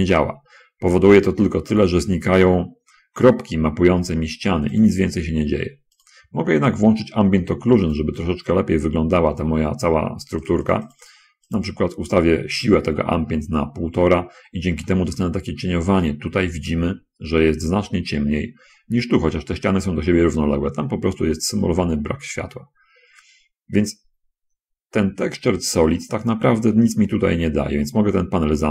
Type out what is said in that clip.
nie działa. Powoduje to tylko tyle, że znikają kropki mapujące mi ściany i nic więcej się nie dzieje. Mogę jednak włączyć Ambient Occlusion, żeby troszeczkę lepiej wyglądała ta moja cała strukturka. Na przykład ustawię siłę tego ambient na 1,5 i dzięki temu dostanę takie cieniowanie. Tutaj widzimy, że jest znacznie ciemniej niż tu, chociaż te ściany są do siebie równoległe. Tam po prostu jest symulowany brak światła. Więc ten Textured Solid tak naprawdę nic mi tutaj nie daje, więc mogę ten panel zamknąć.